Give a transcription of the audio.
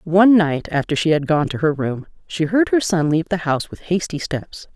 One night after she had gone to her room, she heard her son leave the house with hasty steps.